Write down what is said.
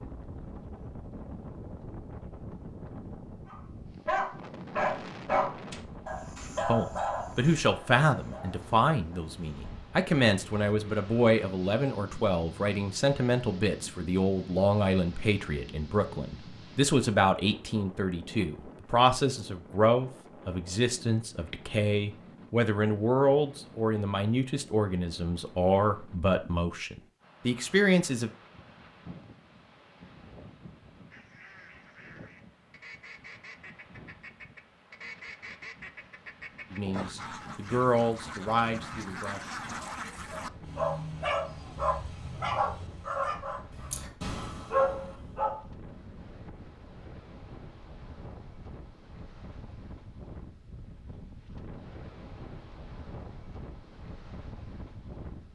But who shall fathom and define those meanings? I commenced when I was but a boy of 11 or 12 writing sentimental bits for the old Long Island Patriot in Brooklyn. This was about 1832. The processes of growth, of existence, of decay, whether in worlds or in the minutest organisms, are but motion. The experiences of evenings, the girls, the rides through the brush.